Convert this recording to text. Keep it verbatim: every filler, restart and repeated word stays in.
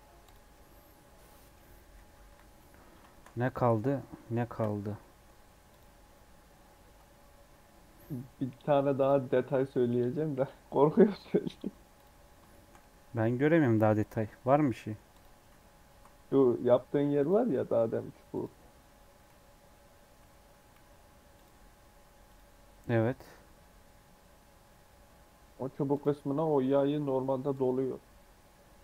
Ne kaldı? Ne kaldı? Bir tane daha detay söyleyeceğim de korkuyorum söyleyeyim. Ben göremiyorum daha detay. Var mı şey? Şu yaptığın yer var ya daha demiş bu. Evet. O çubuk kısmına o yayı normalde doluyor.